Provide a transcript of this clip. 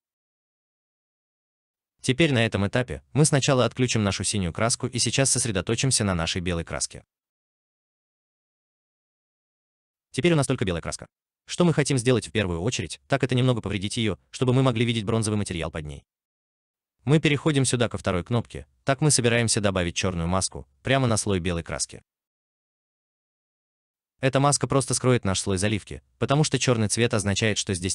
Теперь на этом этапе мы сначала отключим нашу синюю краску и сейчас сосредоточимся на нашей белой краске. Теперь у нас только белая краска. Что мы хотим сделать в первую очередь, так это немного повредить ее, чтобы мы могли видеть бронзовый материал под ней. Мы переходим сюда ко второй кнопке, так мы собираемся добавить черную маску прямо на слой белой краски. Эта маска просто скроет наш слой заливки, потому что черный цвет означает, что здесь